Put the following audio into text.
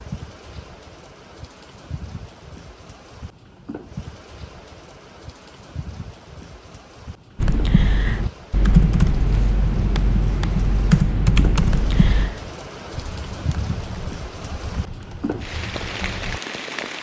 (no speech)